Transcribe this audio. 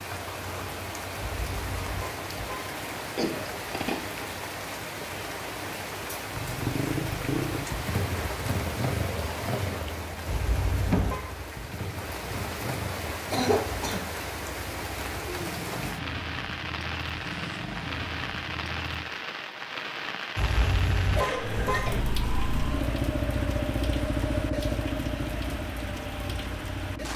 (no speech)